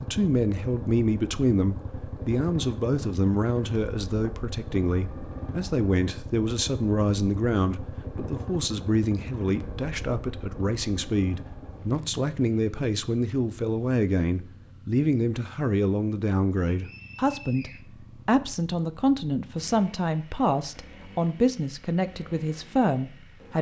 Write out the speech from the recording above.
2 men held Mimi between them, the arms of both of them round her as though protectingly. As they went, there was a sudden rise in the ground, but the horses, breathing heavily, dashed up it at racing speed, not slackening their pace when the hill fell away again, leaving them to hurry along the downgrade. Husband, absent on the continent for some time past on business connected with his firm,